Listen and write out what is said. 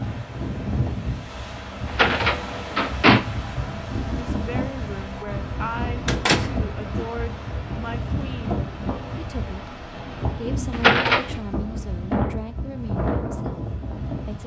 This very room where I, too, adored my queen. He took it, gave some of it to the charming Zoe, who drank the remainder himself.